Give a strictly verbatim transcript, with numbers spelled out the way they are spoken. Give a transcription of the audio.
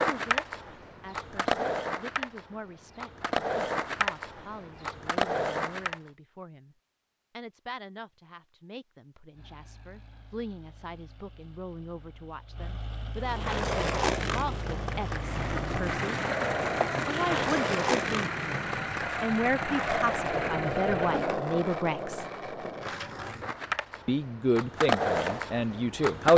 Desert? At first, looking with more respect, he thought Polly was waiting alluringly before him. "And it's bad enough to have to make them," put in Jasper, flinging aside his book and rolling over to watch them, "without having to get involved with every single person. A wife would be a good thing for me, and where could he possibly find a better wife than Mabel Grex?" "Be good thing for me, and you too. How